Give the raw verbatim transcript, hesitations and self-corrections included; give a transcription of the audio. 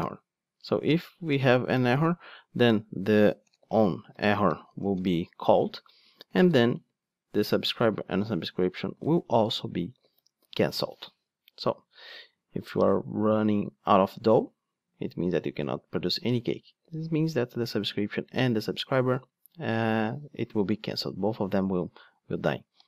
error. So if we have an error, then the on error will be called, and then the subscriber and subscription will also be cancelled. So if you are running out of dough, it means that you cannot produce any cake. This means that the subscription and the subscriber, uh, it will be cancelled. Both of them will will die.